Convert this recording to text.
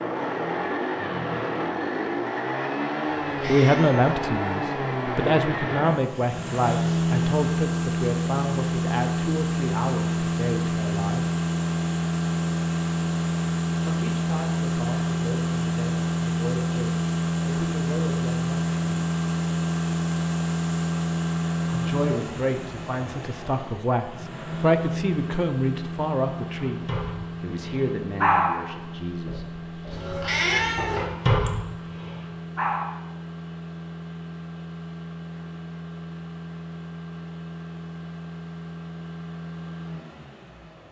We had no lamp to use, but as we could now make wax lights, I told Fritz that we had found what would add 2 or 3 hours to Fairytale life. But each time the song was low from the depths of the void pit, it was a row of young mushrooms. The joy was great to find such a stock of wax, for I could see the comb reached far up the tree. It was here that men had worshipped Jesus.